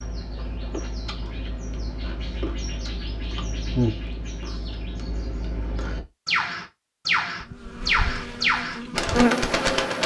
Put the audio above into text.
(no speech)